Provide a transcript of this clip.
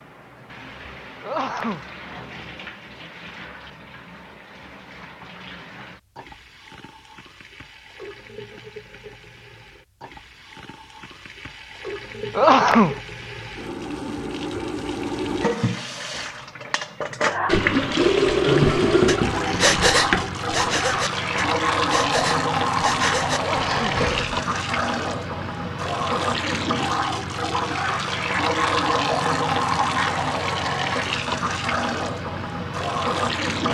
(no speech)